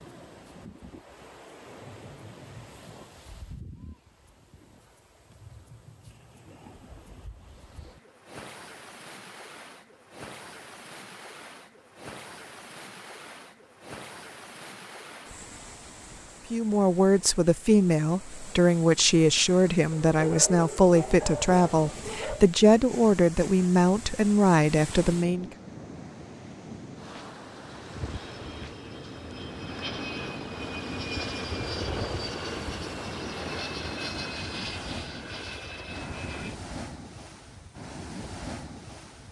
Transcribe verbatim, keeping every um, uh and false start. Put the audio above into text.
Few more words with the female, during which she assured him that I was now fully fit to travel. The Jed ordered that we mount and ride after the main